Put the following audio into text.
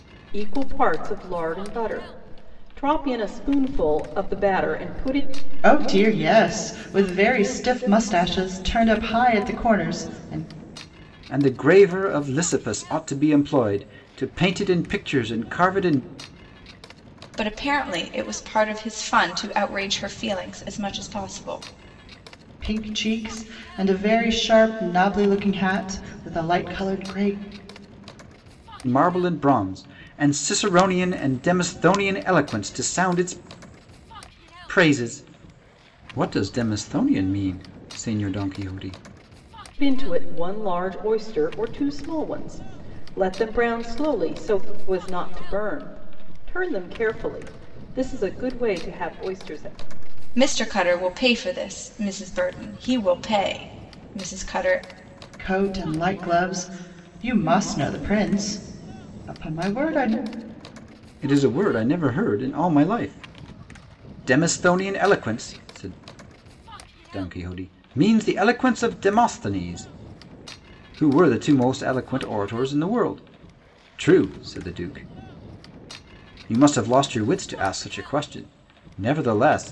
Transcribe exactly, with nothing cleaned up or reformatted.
equal parts of lard and butter. Drop in a spoonful of the batter and put it... Oh dear, yes, with very stiff mustaches turned up high at the corners, and... And the graver of Lysippus ought to be employed, to paint it in pictures and carve it in... But apparently it was part of his fun to outrage her feelings as much as possible. Pink cheeks, and a very sharp, knobbly-looking hat with a light-colored gray... marble and bronze, and Ciceronian and Demosthenian eloquence to sound its praises. What does Demosthenian mean, Señor Don Quixote? Into it one large oyster or two small ones. Let them brown slowly so as not to burn. Turn them carefully. This is a good way to have oysters. Mister Cutter will pay for this, Missus Burton. He will pay, Missus Cutter. Coat and light gloves. You must know the prince. Upon my word, I know. It is a word I never heard in all my life. Demosthenian eloquence, said Don Quixote, means the eloquence of Demosthenes, who were the two most eloquent orators in the world. True, said the Duke. You must have lost your wits to ask such a question. Nevertheless,